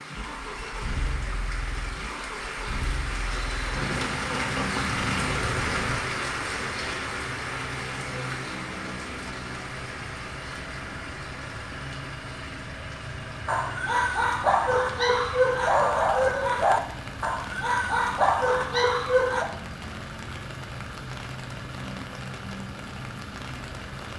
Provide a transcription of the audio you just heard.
(no speech)